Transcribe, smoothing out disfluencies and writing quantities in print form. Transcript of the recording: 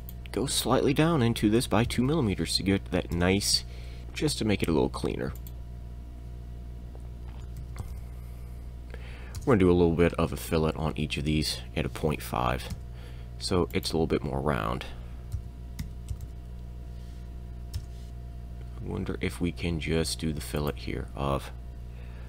go slightly down into this by 2mm to get that nice, just to make it a little cleaner. We're going to do a little bit of a fillet on each of these at a 0.5, so it's a little bit more round. I wonder if we can just do the fillet here of